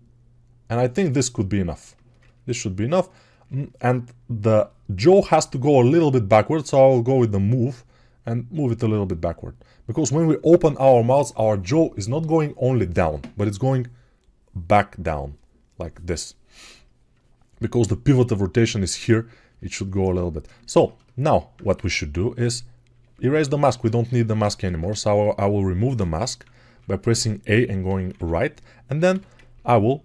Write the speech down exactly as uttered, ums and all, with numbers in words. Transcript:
And I think this could be enough. This should be enough. And the jaw has to go a little bit backward, so I'll go with the move and move it a little bit backward. Because when we open our mouths, our jaw is not going only down, but it's going back down, like this. Because the pivot of rotation is here, it should go a little bit. So, now, what we should do is erase the mask. We don't need the mask anymore, so I will remove the mask by pressing A and going right, and then I will